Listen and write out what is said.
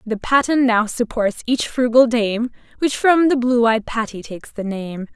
The pattern now supports each frugal dame, which from the blue-eyed Patty takes the name.